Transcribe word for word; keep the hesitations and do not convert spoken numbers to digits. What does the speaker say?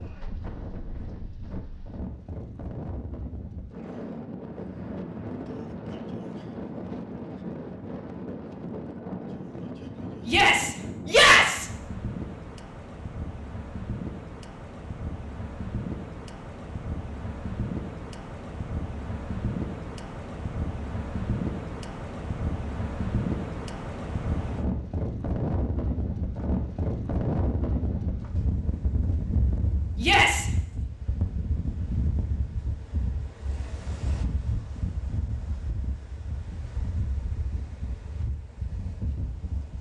Yes! Yes! Yes!